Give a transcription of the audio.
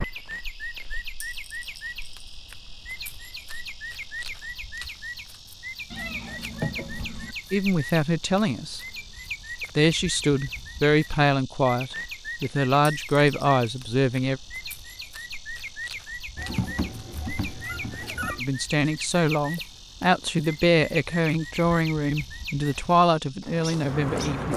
Even without her telling us. There she stood, very pale and quiet, with her large grave eyes observing everything. I'd been standing so long, out through the bare, echoing drawing room, into the twilight of an early November evening.